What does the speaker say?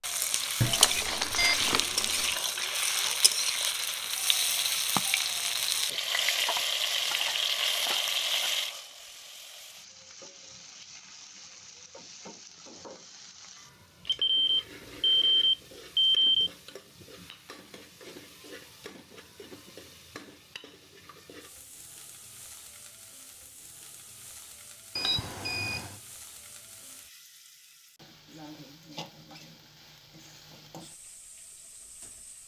(no speech)